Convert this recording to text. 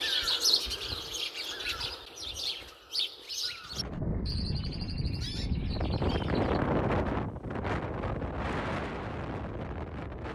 (no speech)